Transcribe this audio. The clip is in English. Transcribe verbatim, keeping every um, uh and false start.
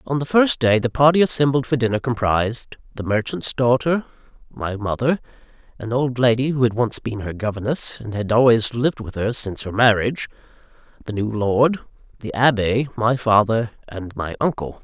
On the first day, the party assembled for dinner comprised the merchant's daughter, my mother, an old lady who had once been her governess, and had always lived with her since her marriage, the new lord, the abbé, my father, and my uncle.